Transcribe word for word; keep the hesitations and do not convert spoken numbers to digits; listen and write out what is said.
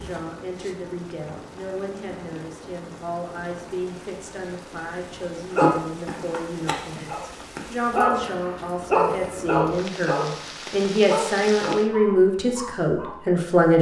Jean entered the redoubt. No one had noticed him, all eyes being fixed on the five chosen men in the four uniforms. Jean Valjean also had seen and heard, and he had silently removed his coat and flung it